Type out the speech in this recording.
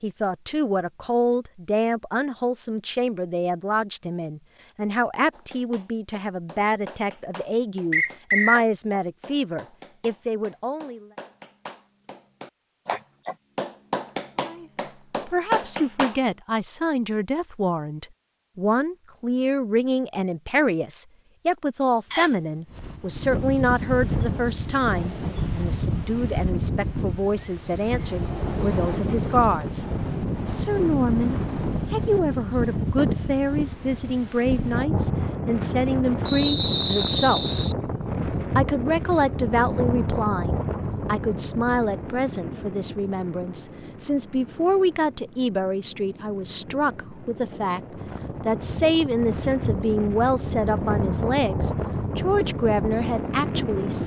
He thought, too, what a cold, damp, unwholesome chamber they had lodged him in, and how apt he would be to have a bad attack of ague and miasmatic fever if they would only let... Perhaps you forget I signed your death warrant. One, clear, ringing, and imperious, yet withal feminine, was certainly not heard for the first time, and the subdued and respectful voices that answered were those of his guards. Sir Norman, have you ever heard of good fairies visiting brave knights and setting them free? Is it so? I could recollect devoutly replying. I could smile at present for this remembrance, since before we got to Ebury Street I was struck with the fact that, save in the sense of being well set up on his legs, George Grosvenor had actually